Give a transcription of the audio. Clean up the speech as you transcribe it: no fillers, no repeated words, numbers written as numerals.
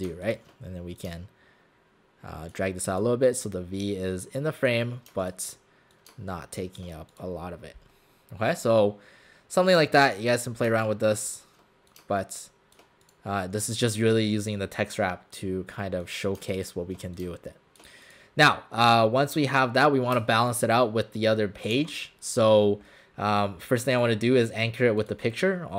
do, right? And then we can drag this out a little bit so the V is in the frame, but not taking up a lot of it. Okay, so something like that, you guys can play around with this, but this is just really using the text wrap to kind of showcase what we can do with it. Now, once we have that, we want to balance it out with the other page. So first thing I want to do is anchor it with the picture.